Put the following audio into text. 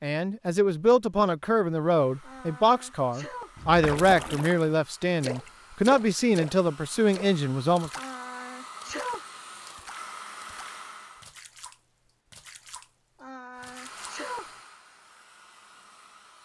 and, as it was built upon a curve in the road, a boxcar, either wrecked or merely left standing, could not be seen until the pursuing engine was almost...